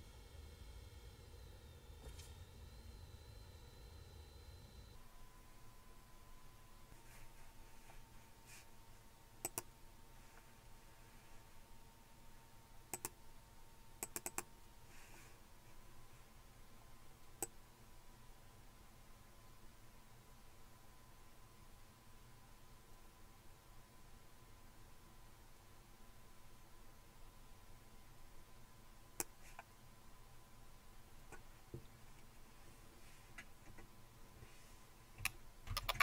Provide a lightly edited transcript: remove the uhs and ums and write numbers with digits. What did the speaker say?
(no speech)